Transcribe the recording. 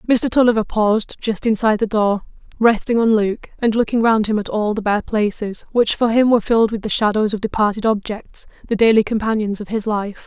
Mr. Tulliver paused just inside the door, resting on Luke and looking round him at all the bare places, which for him were filled with the shadows of departed objects, the daily companions of his life.